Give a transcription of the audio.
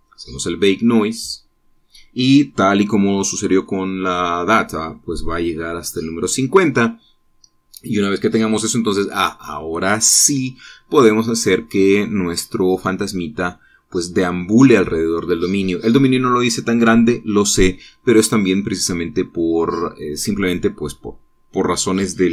Hacemos el bake noise. Y tal y como sucedió con la data, pues va a llegar hasta el número 50. Y una vez que tengamos eso, entonces, ahora sí podemos hacer que nuestro fantasmita pues deambule alrededor del dominio. El dominio no lo dice tan grande, lo sé, pero es también precisamente por, simplemente pues por razones de